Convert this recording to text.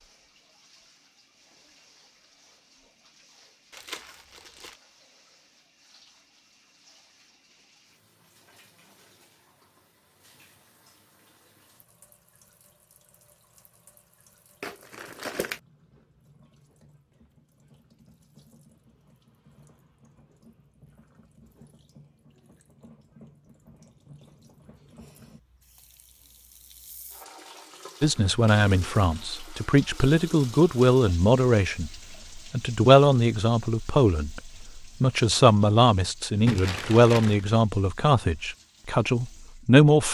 Business when I am in France, to preach political goodwill and moderation, and to dwell on the example of Poland, much as some alarmists in England dwell on the example of Carthage. Cudgel, no more